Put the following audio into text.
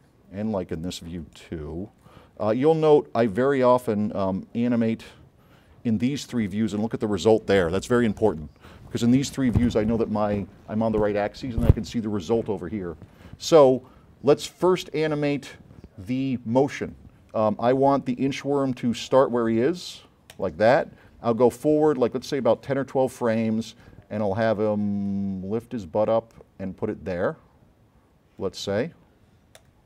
and like in this view too. You'll note I very often animate in these 3 views and look at the result there. That's very important, because in these 3 views I know that I'm on the right axis and I can see the result over here. So let's first animate the motion. I want the inchworm to start where he is, like that. I'll go forward, like let's say about 10 or 12 frames, and I'll have him lift his butt up and put it there, let's say.